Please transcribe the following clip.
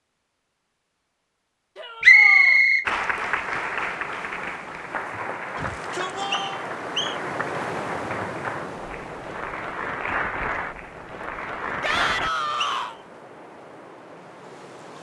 (no speech)